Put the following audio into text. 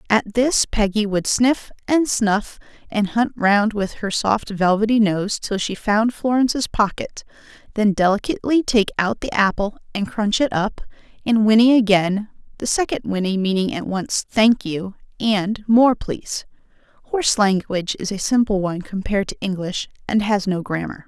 At this, Peggy would sniff and snuff and hunt round with her soft velvety nose till she found Florence's pocket, then delicately take out the apple and crunch it up, and whinny again, the second whinny meaning at once "thank you" and "more please." Horse language is a simple one compared to English and has no grammar.